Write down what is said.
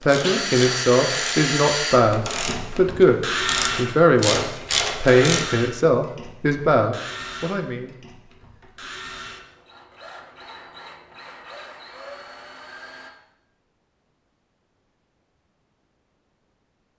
Pleasure in itself is not bad, but good, and very wise. Pain in itself is bad. What I mean...